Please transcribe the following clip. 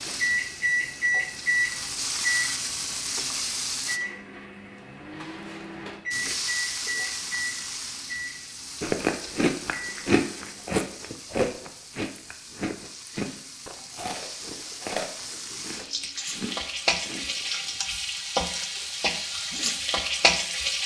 (no speech)